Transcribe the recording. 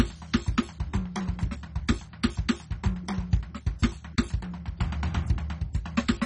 (no speech)